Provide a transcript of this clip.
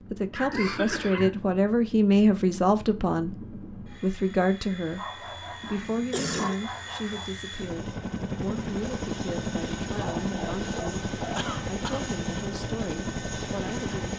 But the Kelpie frustrated whatever he may have resolved upon with regard to her. Before he returned, she had disappeared. More communicative by the trial had gone through. I told him the whole story, what I had been